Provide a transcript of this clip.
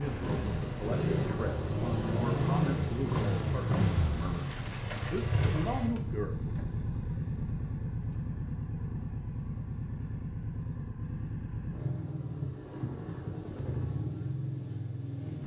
This phenomenal girl.